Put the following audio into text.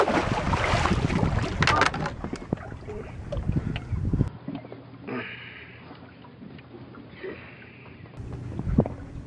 (no speech)